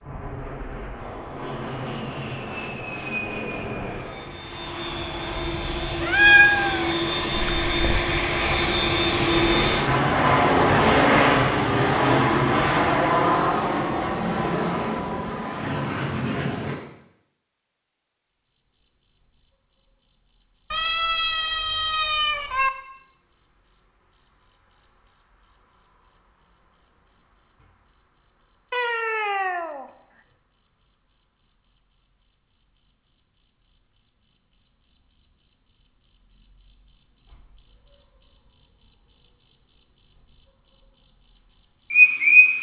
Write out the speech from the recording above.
(no speech)